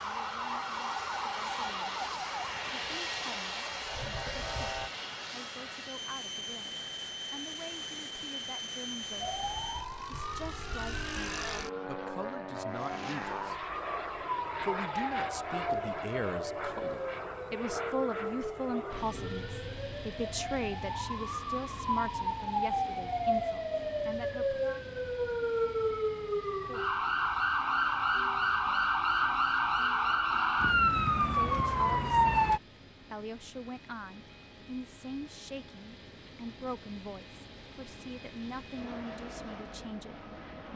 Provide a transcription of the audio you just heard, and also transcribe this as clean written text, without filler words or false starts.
everyone to the cinema. It feels homely, not just quick, as though to go out of the world. And the way he repeated that German joke, it's just like you. But color does not leave us. For we do not speak of the air as color. It was full of youthful impulsiveness. It betrayed that she was still smarting from yesterday's insults, and that her pride. Sailors all the same, Alyosha went on, in the same shaking and broken voice. Foresee that nothing will induce me to change it.